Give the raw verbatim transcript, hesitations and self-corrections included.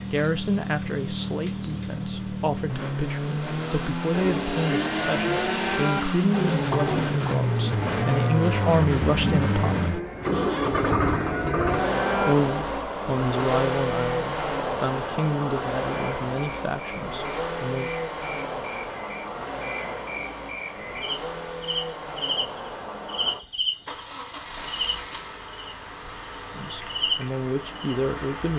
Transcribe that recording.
Garrison, after a slight defense, offered to capitulate, but before they had obtained a cessation, they imprudently neglected their guards, and the English army rushed in upon them. William, on his arrival in Ireland, found the kingdom divided into many factions, and the among which either open